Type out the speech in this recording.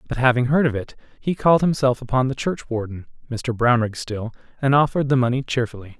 but having heard of it, he called himself upon the churchwarden, Mr. Brownrigg still, and offered the money cheerfully.